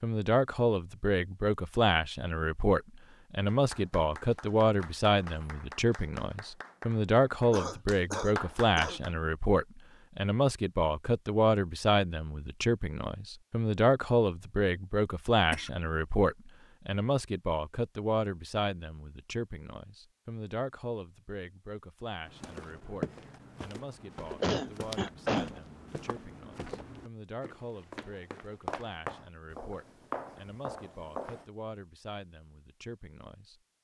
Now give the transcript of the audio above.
From the dark hull of the brig broke a flash and a report, and a musket ball cut the water beside them with a chirping noise. From the dark hull of the brig broke a flash and a report, and a musket ball cut the water beside them with a chirping noise. From the dark hull of the brig broke a flash and a report, and a musket ball cut the water beside them with a chirping noise. From the dark hull of the brig broke a flash and a report, and a musket ball cut the water beside them with a chirping noise. From the dark hull of the brig broke a flash and a report, and a musket ball cut the water beside them with a chirping noise.